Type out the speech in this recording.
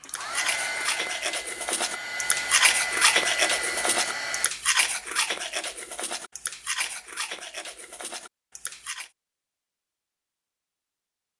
(no speech)